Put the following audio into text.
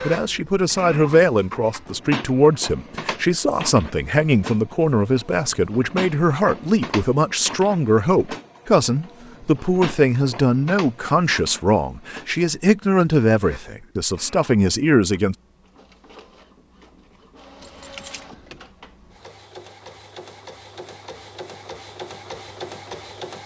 But as she put aside her veil and crossed the street towards him, she saw something hanging from the corner of his basket which made her heart leap with a much stronger hope. "Cousin, the poor thing has done no conscious wrong. She is ignorant of everything." This of stuffing his ears against